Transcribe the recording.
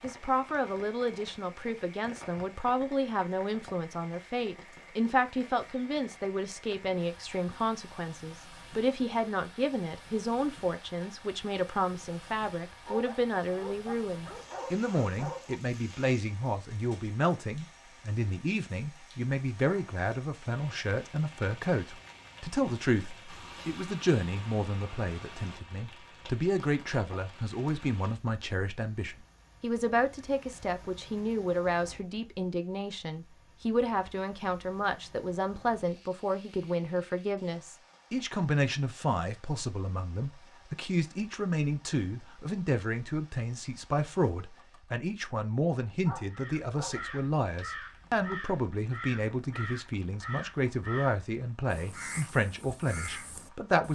His proffer of a little additional proof against them would probably have no influence on their fate. In fact, he felt convinced they would escape any extreme consequences. But if he had not given it, his own fortunes, which made a promising fabric, would have been utterly ruined. In the morning, it may be blazing hot and you will be melting, and in the evening, you may be very glad of a flannel shirt and a fur coat. To tell the truth, it was the journey more than the play that tempted me. To be a great traveller has always been one of my cherished ambitions. He was about to take a step which he knew would arouse her deep indignation. He would have to encounter much that was unpleasant before he could win her forgiveness. Each combination of 5 possible among them accused each remaining 2 of endeavouring to obtain seats by fraud, and each one more than hinted that the other 6 were liars, and would probably have been able to give his feelings much greater variety and play in French or Flemish, but that was